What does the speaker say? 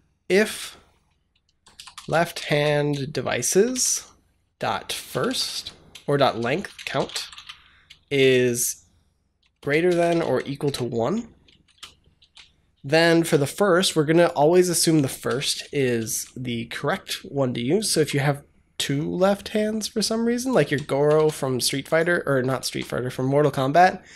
if left-hand devices dot first or dot length count is greater than or equal to 1, then for the first, we're going to always assume the first is the correct one to use. So if you have 2 left hands for some reason, like your Goro from Street Fighter, or not Street Fighter, from Mortal Kombat,